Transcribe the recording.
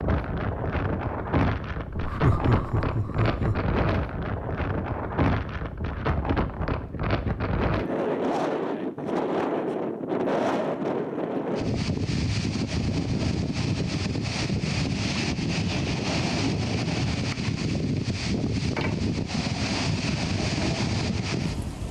(no speech)